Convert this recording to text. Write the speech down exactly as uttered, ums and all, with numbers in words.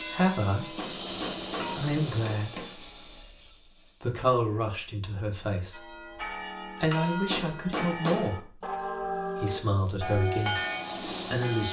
Papa, I am glad. The colour rushed into her face. And I wish I could help more. He smiled at her again, and a